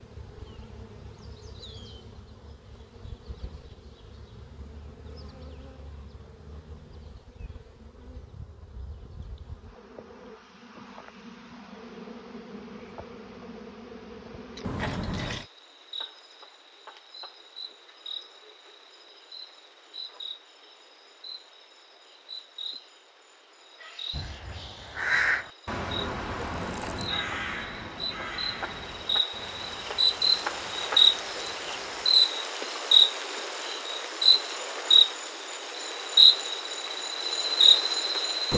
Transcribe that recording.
(no speech)